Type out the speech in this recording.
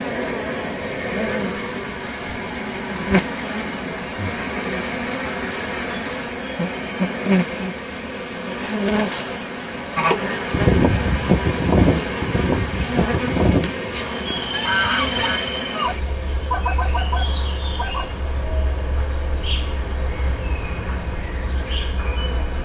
(no speech)